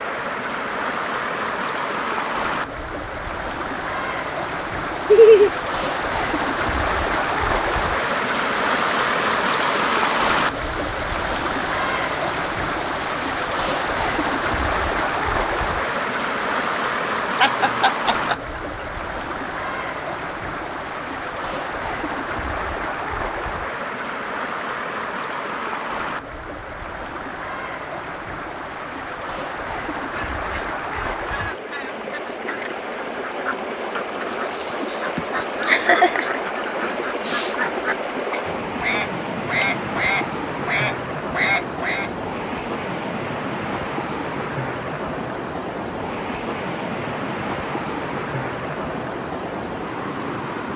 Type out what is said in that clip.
(no speech)